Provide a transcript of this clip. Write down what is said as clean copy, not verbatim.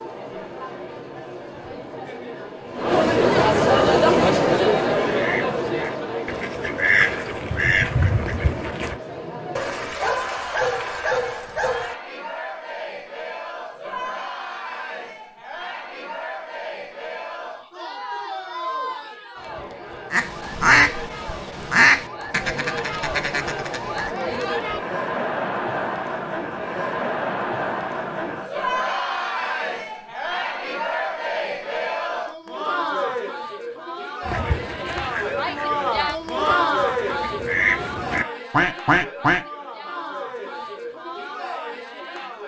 Quack, quack, quack.